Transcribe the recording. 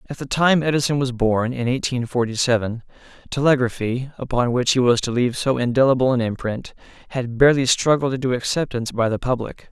At the time Edison was born, in 1847, telegraphy, upon which he was to leave so indelible an imprint, had barely struggled into acceptance by the public.